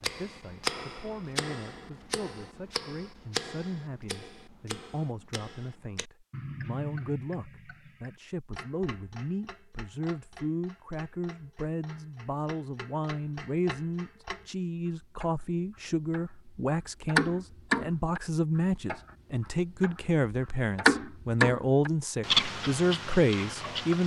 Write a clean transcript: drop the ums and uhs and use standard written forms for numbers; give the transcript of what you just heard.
At this sight, the poor marionette was filled with such great and sudden happiness that he almost dropped in a faint. My own good luck! That ship was loaded with meat, preserved food, crackers, breads, bottles of wine, raisins, cheese, coffee, sugar, wax candles, and boxes of matches. And take good care of their parents. When they are old and sick, deserve praise, even